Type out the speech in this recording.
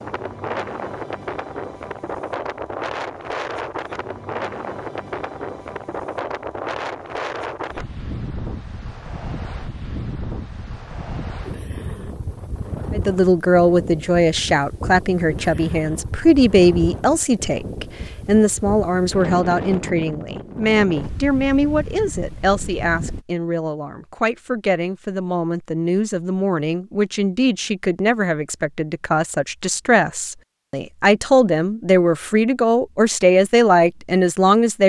The little girl with the joyous shout, clapping her chubby hands. Pretty baby, Elsie take. And the small arms were held out entreatingly. Mammy, dear Mammy, what is it? Elsie asked in real alarm, quite forgetting for the moment the news of the morning, which indeed she could never have expected to cause such distress. I told them they were free to go or stay as they liked, and as long as they